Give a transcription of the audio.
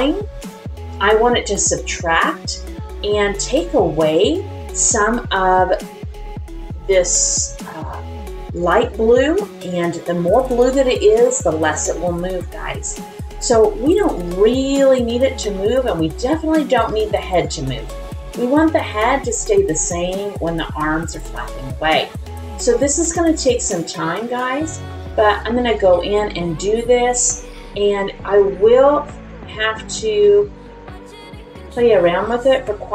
I want it to subtract and take away some of this light blue, and the more blue that it is, the less it will move, guys. So we don't really need it to move, and we definitely don't need the head to move. We want the head to stay the same when the arms are flapping away. So this is going to take some time, guys, but I'm going to go in and do this, and I will have to play around with it for